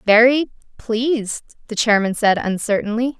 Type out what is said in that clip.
Very pleased, the chairman said uncertainly.